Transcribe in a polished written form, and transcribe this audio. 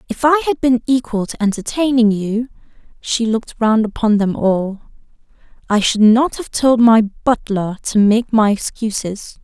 If I had been equal to entertaining you," she looked round upon them all, "I should not have told my butler to make my excuses.